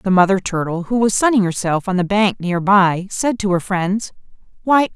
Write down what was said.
The mother turtle, who was sunning herself on the bank nearby, said to her friends, "Why,